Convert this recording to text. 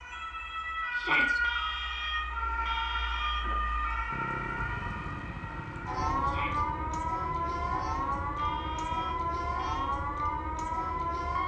Shit.